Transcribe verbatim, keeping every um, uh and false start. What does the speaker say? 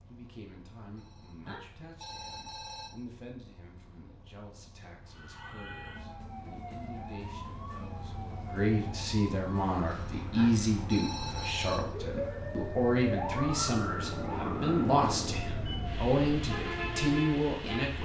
He became in time when nature tested him and defended him from the jealous attacks of his courtiers and the indignation of those who were grieved to see their monarch the easy dupe of a charlatan, who or even three summers have been lost to him owing to the continual inequity